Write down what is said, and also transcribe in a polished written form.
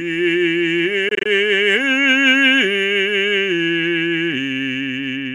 (no speech)